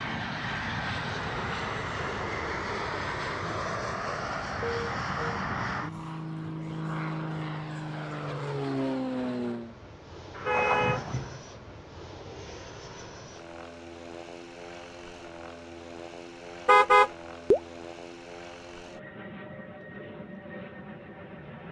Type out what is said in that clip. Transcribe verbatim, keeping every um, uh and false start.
(no speech)